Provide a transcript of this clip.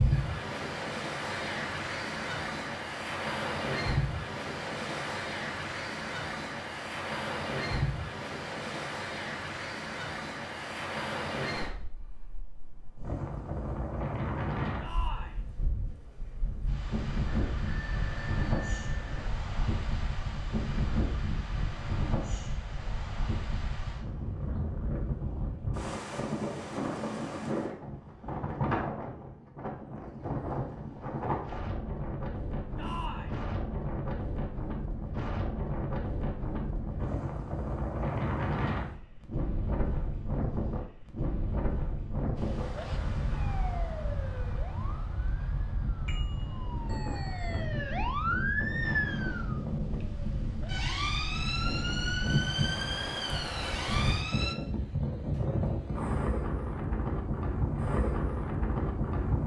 (no speech)